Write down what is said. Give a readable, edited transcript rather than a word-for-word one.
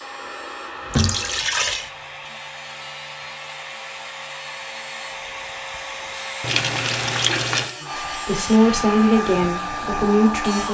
The snore sounded again, but the new tree